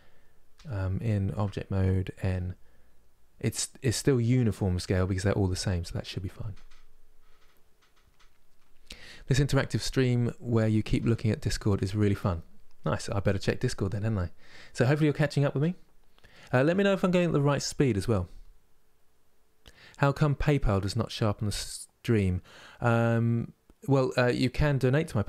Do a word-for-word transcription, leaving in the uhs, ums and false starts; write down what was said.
um, in object mode N, it's, it's still uniform scale because they're all the same, so that should be fine. This interactive stream where you keep looking at Discord is really fun. Nice, I better check Discord then, hadn't I? So hopefully you're catching up with me. Uh, let me know if I'm going at the right speed as well. How come PayPal does not show up on the stream? Um, well, uh, you can donate to my